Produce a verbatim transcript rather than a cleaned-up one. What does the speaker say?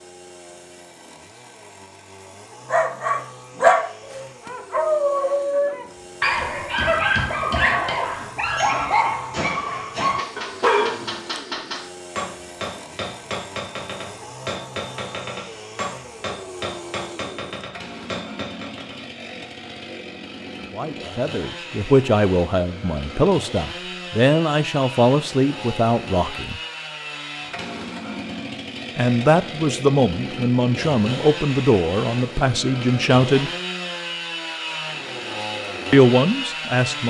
White feathers with which I will have my pillow stuffed. Then I shall fall asleep without rocking. And that was the moment when Moncharmin opened the door on the passage and shouted, "Real ones?" asked